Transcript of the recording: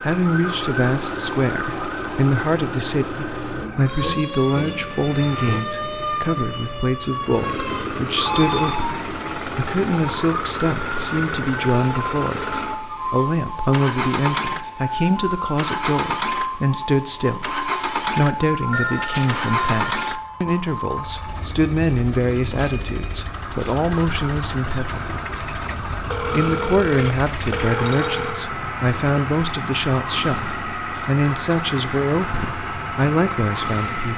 Having reached a vast square, in the heart of the city, I perceived a large folding gate, covered with plates of gold, which stood open. A curtain of silk stuff seemed to be drawn before it. A lamp hung over the entrance. I came to the closet door, and stood still, not doubting that it came from Pat. In intervals stood men in various attitudes, but all motionless and petrified. In the quarter inhabited by the merchants, I found most of the shops shut, and in such as were open, I likewise found the people